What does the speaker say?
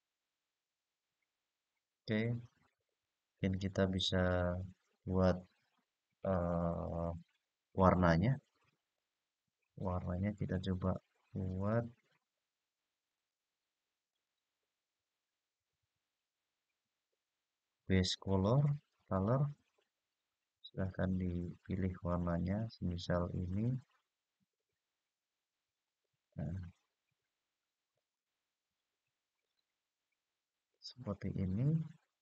Oke, mungkin kita bisa buat eh, warnanya. Warnanya kita coba buat base color. Silahkan dipilih warnanya, semisal ini. Nah, seperti ini.